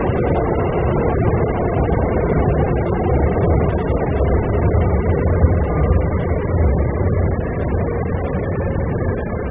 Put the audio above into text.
(no speech)